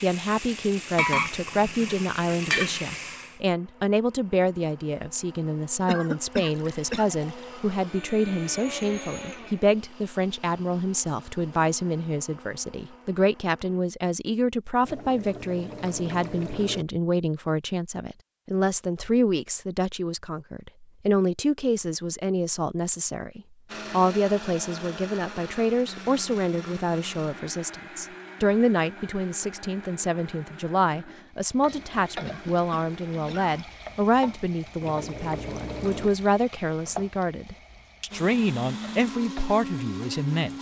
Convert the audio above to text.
the unhappy King Frederick took refuge in the island of Ischia, and, unable to bear the idea of seeking an asylum in Spain with his cousin, who had betrayed him so shamefully, he begged the French admiral himself to advise him in his adversity. The great captain was as eager to profit by victory as he had been patient in waiting for a chance of it. In less than 3 weeks the duchy was conquered. In only 2 cases was any assault necessary. All the other places were given up by traitors or surrendered without a show of resistance. During the night between the 16th and 17th of July, a small detachment, well armed and well led, arrived beneath the walls of Padua, which was rather carelessly guarded. "Strain on every part of you is immense,"